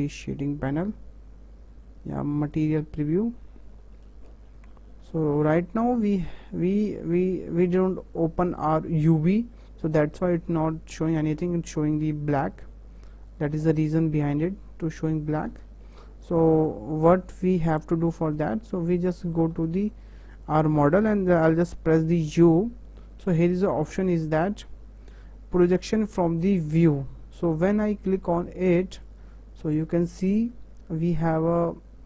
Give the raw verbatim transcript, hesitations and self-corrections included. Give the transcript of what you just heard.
shading panel, yeah, material preview. So right now we we we we don't open our U V, so that's why it's not showing anything. It's showing the black. That is the reason behind it, to showing black. So what we have to do for that, so we just go to the our model and uh, I'll just press the U. So here is the option is that projection from the view. So when I click on it, so you can see we have a